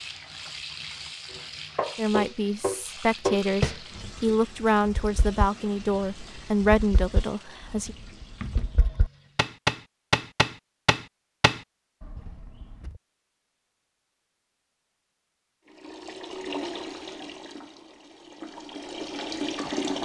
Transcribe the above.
There might be spectators. He looked round towards the balcony door and reddened a little as he...